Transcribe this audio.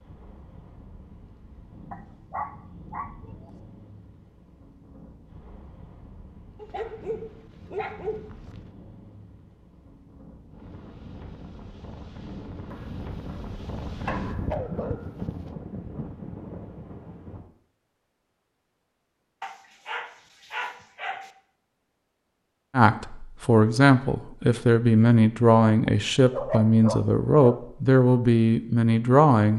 Act. For example, if there be many drawing a ship by means of a rope, there will be many drawing